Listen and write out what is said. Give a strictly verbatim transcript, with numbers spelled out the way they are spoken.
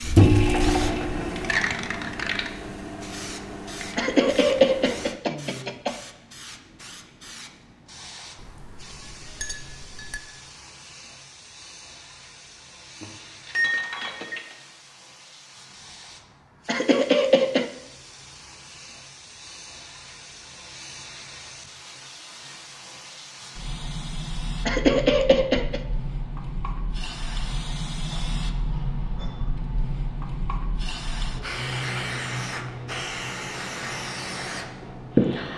(no speech)